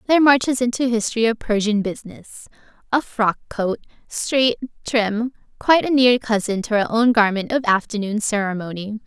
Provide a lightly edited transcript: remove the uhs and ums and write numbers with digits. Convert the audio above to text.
Their marches into history of Persian business. A frock coat, straight, trim, quite a near cousin to our own garment of afternoon ceremony.